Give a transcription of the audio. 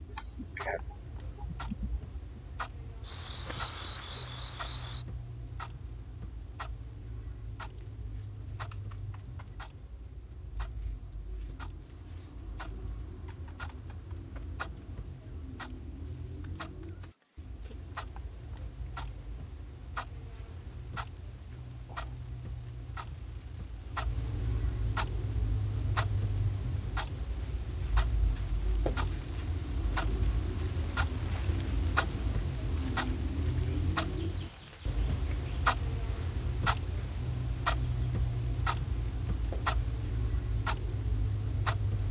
(no speech)